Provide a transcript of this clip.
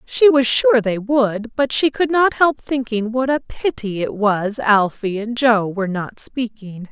She was sure they would, but she could not help thinking what a pity it was Alfie and Joe were not speaking.